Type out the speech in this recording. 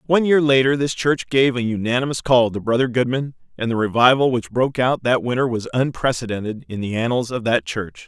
1 year later, this church gave a unanimous call to Brother Goodman, and the revival which broke out that winter was unprecedented in the annals of that church.